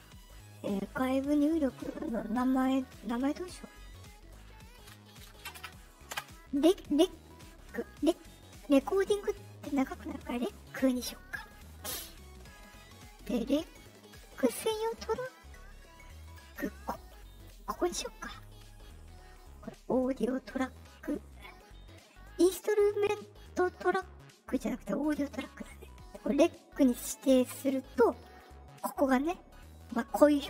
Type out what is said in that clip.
外部入力の名前どうしよう。レコーディングって長くなるからレックにしようか。で、レック専用トラック、ここにしようか。これ、オーディオトラック。インストルメントトラックじゃなくてオーディオトラックだね。これレックに指定すると、ここがね、こういう